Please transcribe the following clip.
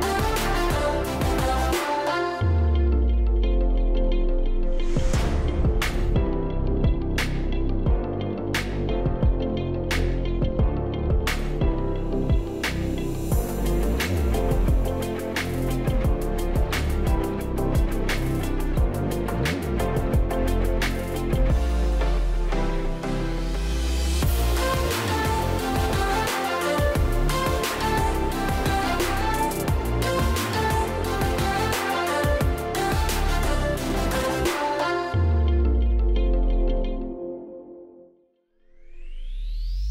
(no speech)